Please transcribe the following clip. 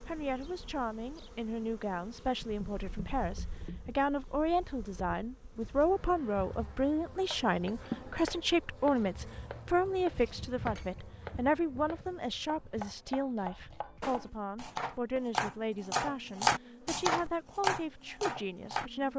Henrietta was charming in her new gown, specially imported from Paris, a gown of Oriental design, with row upon row of brilliantly shining, crescent shaped ornaments firmly affixed to the front of it, and every one of them as sharp as a steel knife. Calls upon, for dinners with ladies of fashion, that she have that quality of true genius which never